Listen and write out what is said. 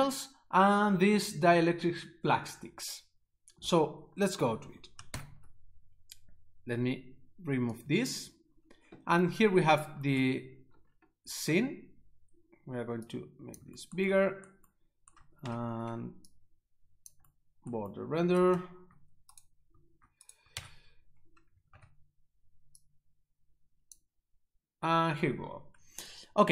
and these dielectric plastics. So let's go to it. Let me remove this, and here we have the scene. We are going to make this bigger and border render. And here we go. Okay,